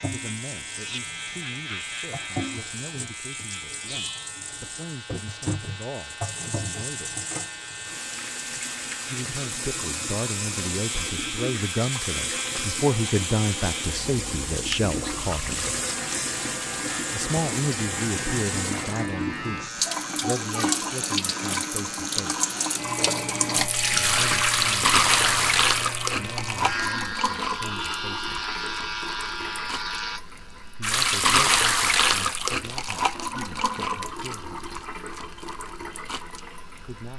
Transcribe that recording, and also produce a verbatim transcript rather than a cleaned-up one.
It was immense, at least two meters thick, and with no indication of its length. The flames didn't stop it at all. It exploded. He returned quickly, darting into the open to throw the gun to them, before he could dive back to safety that shells caught him. A small images reappeared on his babbling feet, red light flickering from face to face. Could not